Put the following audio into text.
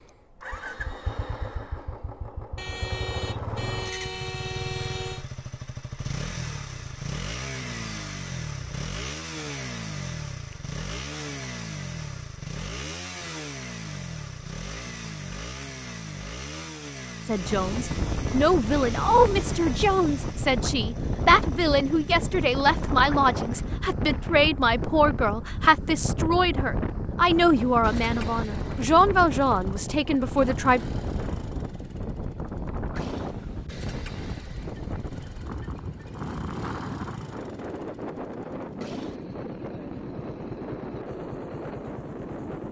said Jones. "No villain—" "Oh, Mr. Jones," said she, "that villain who yesterday left my lodgings hath betrayed my poor girl, hath destroyed her. I know you are a man of honor." Jean Valjean was taken before the